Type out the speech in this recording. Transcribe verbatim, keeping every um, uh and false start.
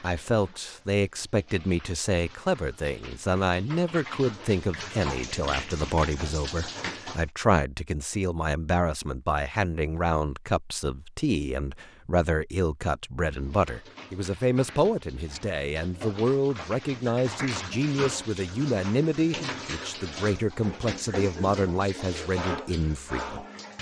I felt they expected me to say clever things, and I never could think of any till after the party was over. I tried to conceal my embarrassment by handing round cups of tea and rather ill-cut bread and butter. He was a famous poet in his day, and the world recognized his genius with a unanimity which the greater complexity of modern life has rendered infrequent.